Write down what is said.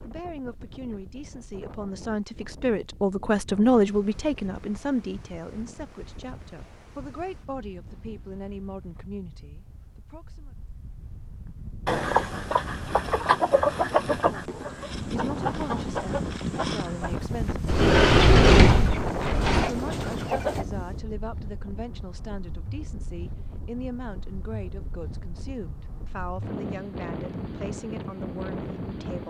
The bearing of pecuniary decency upon the scientific spirit or the quest of knowledge will be taken up in some detail in a separate chapter. For the great body of the people in any modern community, the proximate is not a conscious effort, well, in the expense of so much as a desire to live up to the conventional standard of decency in the amount and grade of goods consumed. Fowl from the young bandit, placing it on the worm-eaten table.